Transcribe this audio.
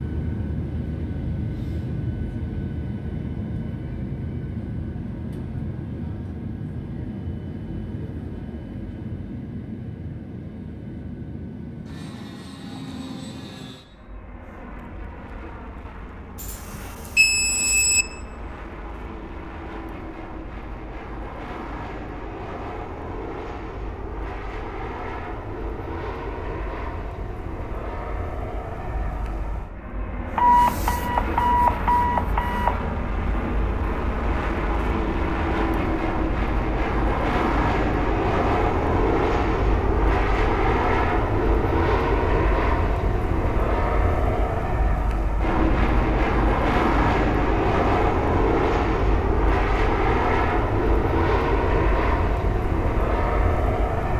(no speech)